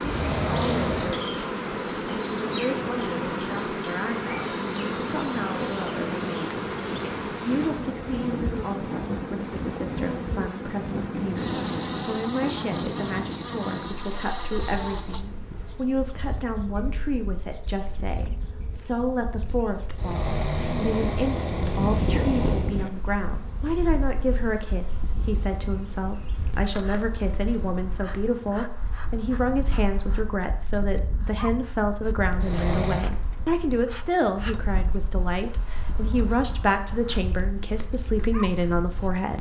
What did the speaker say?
Oh, great question, Dr. Miranda. From now to our early days, he was 16 years old when his bigger sister Simon Cresswell came. For in she had is a magic sword which will cut through everything. When you have cut down one tree with it, just say, "So let the forest fall," and in an instant all the trees will be on the ground. "Why did I not give her a kiss?" he said to himself. "I shall never kiss any woman so beautiful." And he wrung his hands with regret, so that the hen fell to the ground and ran away. "I can do it still," he cried with delight, and he rushed back to the chamber and kissed the sleeping maiden on the forehead.